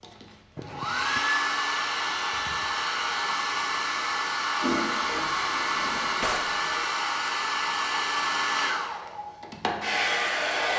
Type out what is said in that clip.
(no speech)